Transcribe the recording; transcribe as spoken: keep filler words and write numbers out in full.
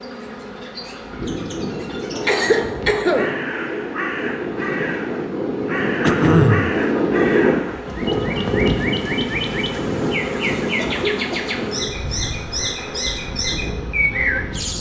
(no speech)